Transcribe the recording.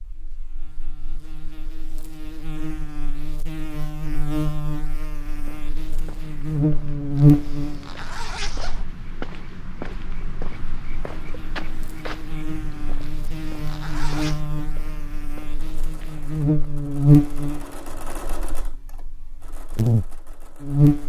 (no speech)